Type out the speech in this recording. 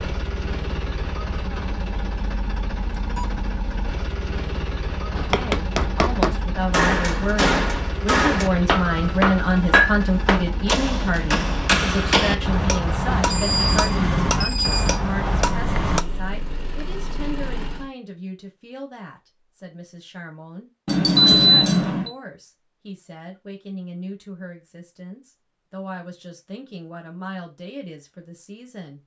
Almost without another word, Winterbourne's mind ran on his contemplated evening party, his abstraction being such that he hardly was conscious of Marty's presence beside him. "It is tender and kind of you to feel that," said Mrs. Charmont. "Why, yes, of course," he said, wakening anew to her existence, "though I was just thinking what a mild day it is for the season.